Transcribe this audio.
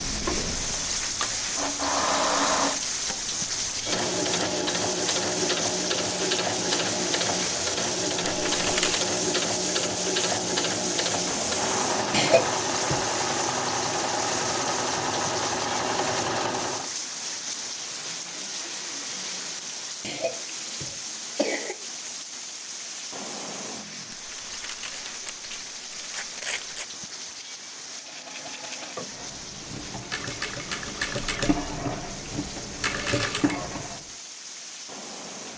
(no speech)